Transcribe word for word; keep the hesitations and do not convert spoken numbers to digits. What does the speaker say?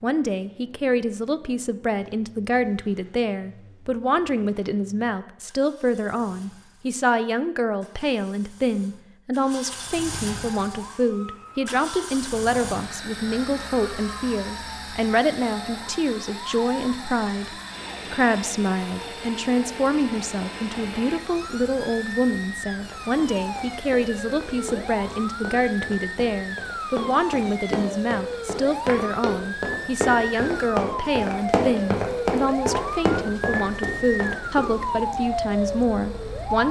One day he carried his little piece of bread into the garden to eat it there, but wandering with it in his mouth still further on, he saw a young girl, pale and thin, and almost fainting for want of food. He dropped it into a letter-box with mingled hope and fear, and read it now through tears of joy and pride. Crabbe smiled, and transforming herself into a beautiful little old woman, said, One day he carried his little piece of bread into the garden to eat it there, but wandering with it in his mouth still further on, he saw a young girl, pale and thin, and almost fainting for want of food. Public but a few times more.